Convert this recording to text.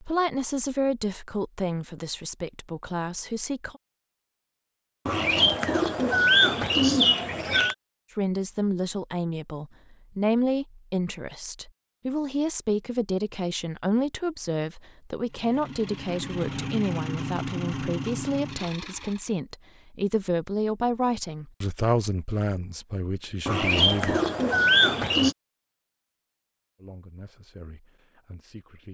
Politeness is a very difficult thing for this respectable class who see renders them little amiable, namely interest. We will here speak of a dedication only to observe that we cannot dedicate a work to anyone without having previously obtained his consent, either verbally or by writing. 1,000 plans by which he should be enabled no longer necessary, and secretly